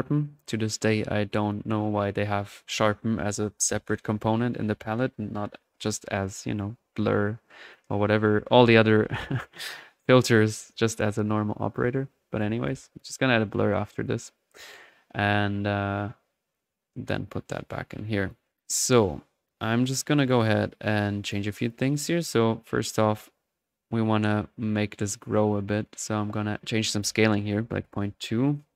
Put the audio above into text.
Sharpen. To this day, I don't know why they have Sharpen as a separate component in the palette and not just as, you know, blur or whatever, all the other filters just as a normal operator. But anyways, I'm just gonna add a blur after this and then put that back in here. So I'm just gonna go ahead and change a few things here. So first off, we wanna make this grow a bit. So I'm gonna change some scaling here, like 0.2.